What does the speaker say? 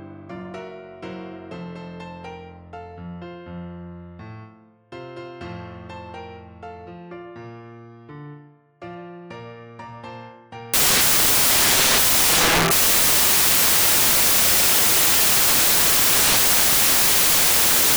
(no speech)